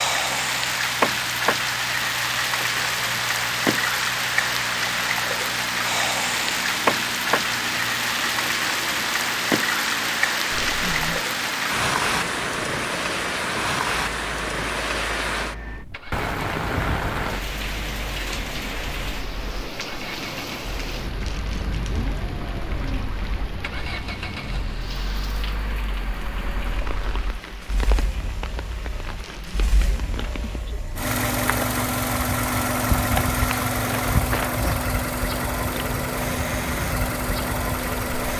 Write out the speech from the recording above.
(no speech)